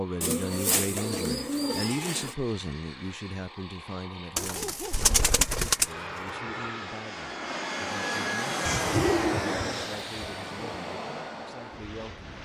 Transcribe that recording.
already done you great injury, and even supposing that you should happen to find him at home,